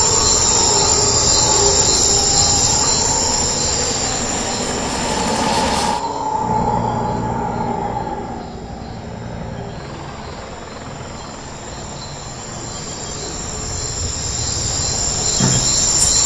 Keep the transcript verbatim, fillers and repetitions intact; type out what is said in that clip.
(no speech)